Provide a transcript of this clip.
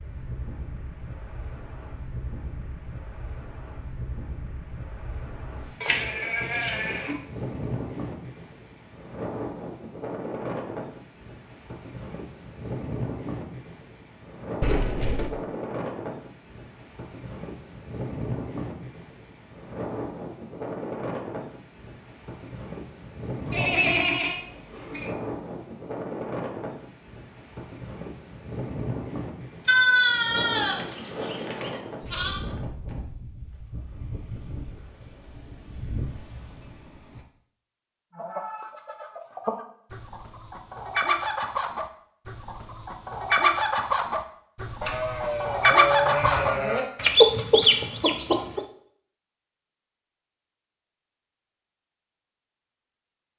(no speech)